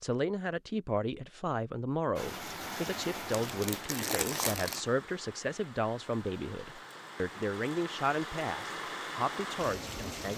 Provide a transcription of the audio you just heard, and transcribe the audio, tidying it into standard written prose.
Selena had a tea party at 5 on the morrow with a chip-dulled wooden tea thing that had served her successive dolls from babyhood. Their ringing shot and passed, hotly charged and